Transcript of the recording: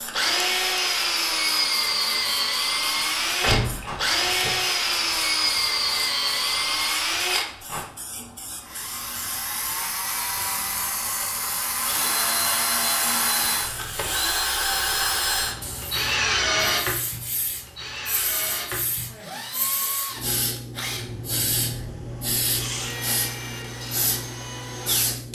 (no speech)